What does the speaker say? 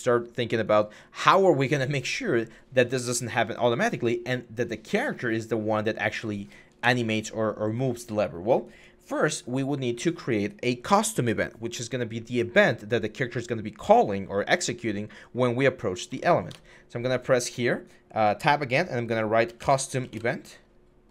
start thinking about how are we going to make sure that this doesn't happen automatically and that the character is the one that actually animates or moves the lever. Well, first we would need to create a custom event, which is going to be the event that the character is going to be calling or executing when we approach the element. So I'm going to press here, tab again, and I'm going to write custom event.